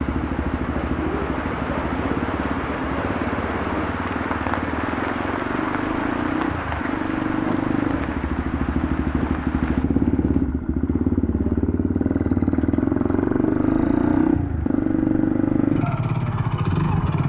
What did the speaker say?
(no speech)